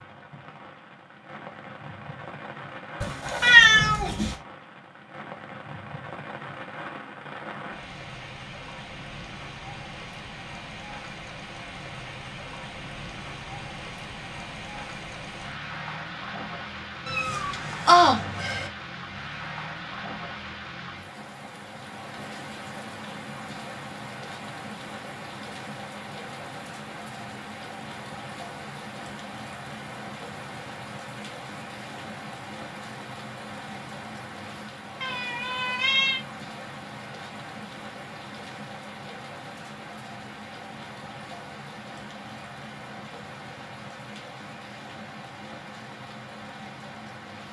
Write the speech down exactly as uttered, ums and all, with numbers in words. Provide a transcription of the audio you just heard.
Oh!